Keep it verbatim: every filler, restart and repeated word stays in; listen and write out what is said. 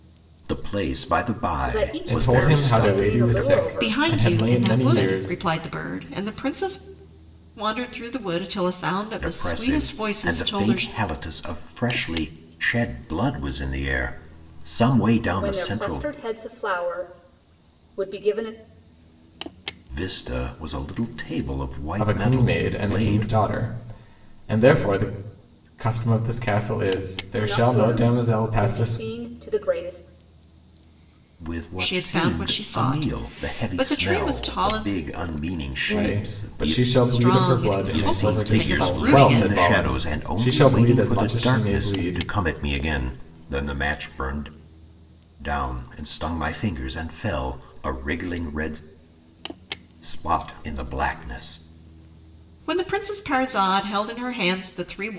The place, by the by, so was told him how the lady was sick. Behind you, in that wood, years. replied the bird, and the princess wandered through the wood until a sound of the sweetest voices told her... And the faint halitus of freshly shed blood was in the air. Some way down when the central... When their clustered heads of flower would be given a... vista was a little table of white metal... Of a queen maid and a king's daughter. And therefore the custom of this castle is, there shall no damosel pass this... to the greatest... With what she had found what she sought. Meal, the heavy but the tree was tall and big, unmeaning shapes. Right. But she shall bleed of her blood in the silver figures well in the shadows, and only she shall bleed as much as she may bleed to come at me again. Then the match burned down and stung my fingers and fell, a wriggling red spot in the blackness. When the Princess Parizade held in her hands the three